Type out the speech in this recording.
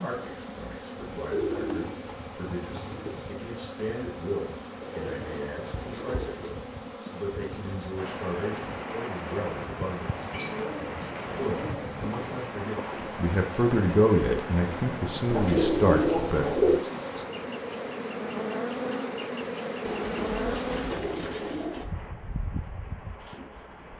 Parking permits required by the provisions of this. It can expand at will, and I may add, contract at will, so that they can endure starvation or grow in abundance. Still, we must not forget, we have further to go yet, and I think the sooner we start, the better.